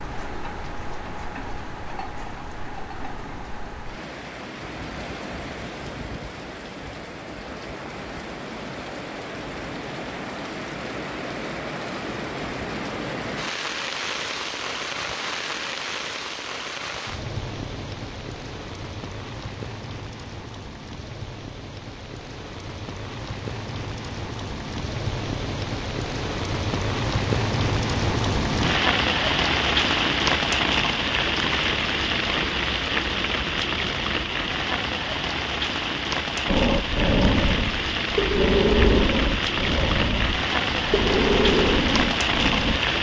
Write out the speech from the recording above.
(no speech)